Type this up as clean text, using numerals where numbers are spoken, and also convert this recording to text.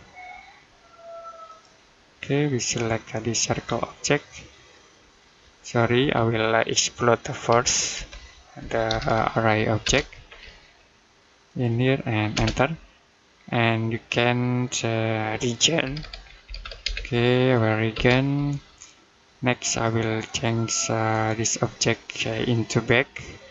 Okay, we select the circle object. Sorry, I will explode first the array object in here and enter. And you can region. Okay, our region. Next, I will change this object into back.